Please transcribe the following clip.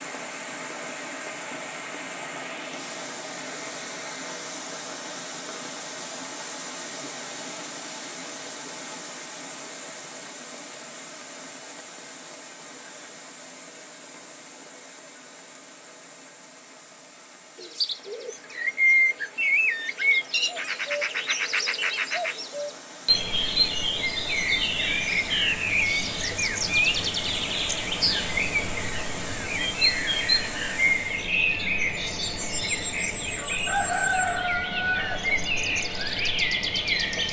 (no speech)